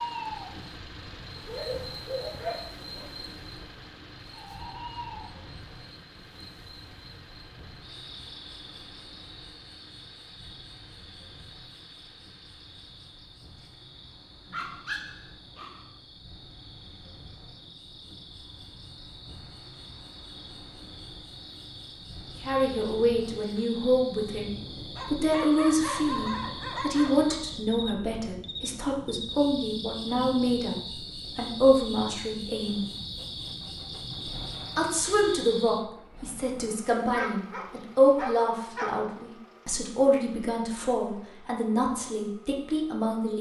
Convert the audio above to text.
Carry her away to a new home with him. But there arose a feeling that he wanted to know her better. His thought was only what now made up an overmastering aim. "I'll swim to the rock," he said to his companion, but Oak laughed loudly, as it had already begun to fall, and the nuts lay thickly among the leaves.